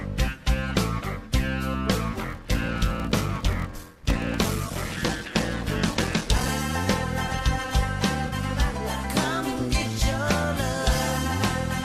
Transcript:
(no speech)